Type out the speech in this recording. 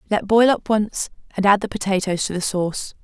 Let boil up once and add the potatoes to the sauce.